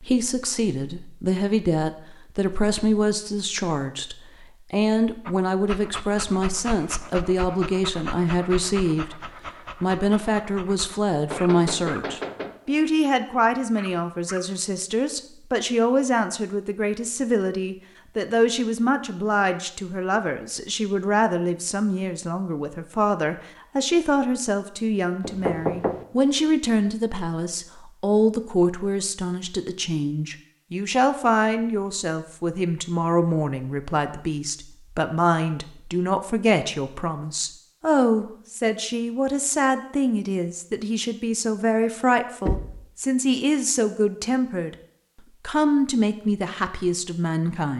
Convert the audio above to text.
He succeeded. The heavy debt that oppressed me was discharged, and when I would have expressed my sense of the obligation I had received, my benefactor was fled from my search. Beauty had quite as many offers as her sisters, but she always answered with the greatest civility that though she was much obliged to her lovers, she would rather live some years longer with her father, as she thought herself too young to marry. When she returned to the palace, all the court were astonished at the change. "You shall find yourself with him tomorrow morning," replied the Beast, "but mind, do not forget your promise." "Oh," said she, "what a sad thing it is that he should be so very frightful, since he is so good-tempered, come to make me the happiest of mankind."